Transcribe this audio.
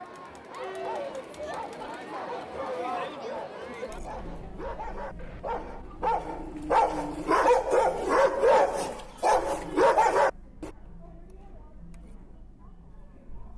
(no speech)